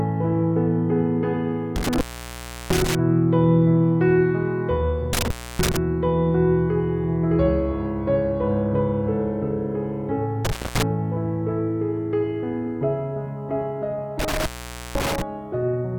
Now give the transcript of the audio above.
(no speech)